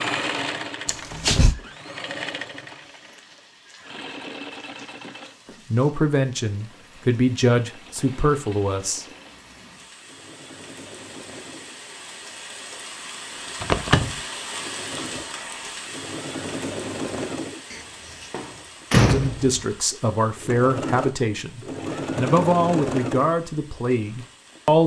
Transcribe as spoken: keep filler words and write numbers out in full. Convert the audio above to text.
No prevention could be judged superfluous. Districts of our fair habitation, and above all with regard to the plague, all